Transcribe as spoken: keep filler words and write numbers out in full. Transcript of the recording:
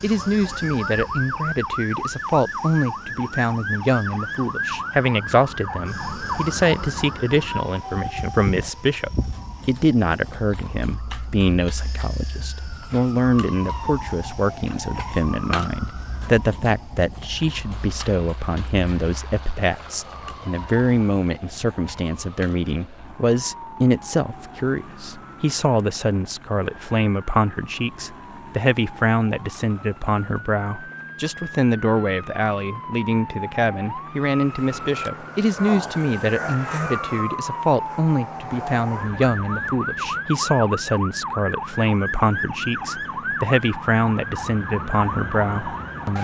It is news to me that ingratitude is a fault only to be found in the young and the foolish. Having exhausted them, he decided to seek additional information from Miss Bishop. It did not occur to him, being no psychologist, nor learned in the tortuous workings of the feminine mind, that the fact that she should bestow upon him those epithets in the very moment and circumstance of their meeting was in itself curious. He saw the sudden scarlet flame upon her cheeks, the heavy frown that descended upon her brow. Just within the doorway of the alley leading to the cabin, he ran into Miss Bishop. It is news to me that ingratitude is a fault only to be found in the young and the foolish. He saw the sudden scarlet flame upon her cheeks, the heavy frown that descended upon her brow.